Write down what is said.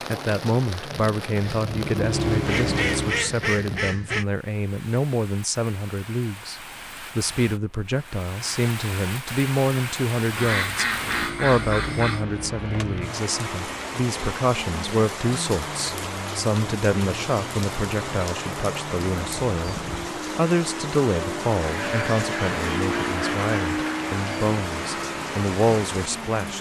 At that moment, Barbicane thought he could estimate the distance which separated them from their aim at no more than 700 leagues. The speed of the projectile seemed to him to be more than 200 yards, or about 170 leagues a second. These precautions were of two sorts, some to deaden the shock when the projectile should touch the lunar soil, others to delay the fall, and consequently make it less violent than bones, and the walls were splashed